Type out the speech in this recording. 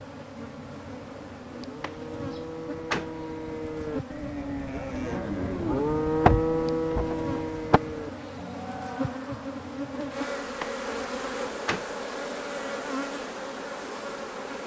(no speech)